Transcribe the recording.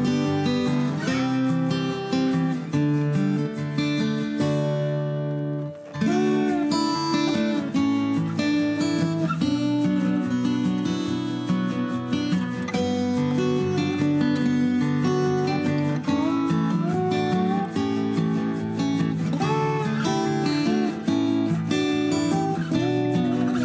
(no speech)